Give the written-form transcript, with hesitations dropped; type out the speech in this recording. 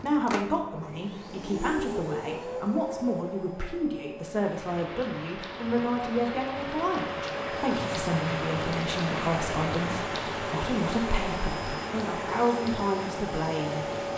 Now, having got the money, you keep out of the way, and what's more, you repudiate the service I have done you in regard to Yevgeny Nikolaevich. Thank you for sending me the information in correspondence. What a lot of paper, and 1,000 times to blame.